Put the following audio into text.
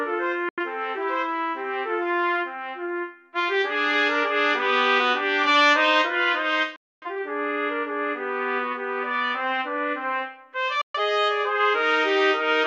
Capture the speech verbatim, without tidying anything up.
(no speech)